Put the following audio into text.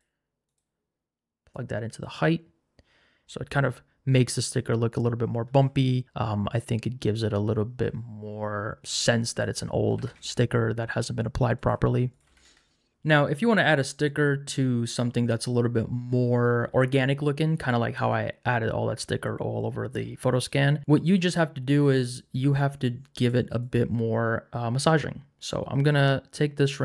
Plug that into the height. So it kind of makes the sticker look a little bit more bumpy. I think it gives it a little bit more sense that it's an old sticker that hasn't been applied properly. Now, if you want to add a sticker to something that's a little bit more organic looking, kind of like how I added all that sticker all over the photo scan, what you just have to do is you have to give it a bit more massaging. So I'm going to take this